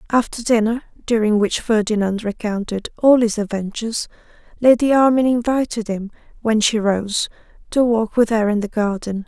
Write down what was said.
After dinner, during which Ferdinand recounted all his adventures, Lady Armine invited him, when she rose, to walk with her in the garden.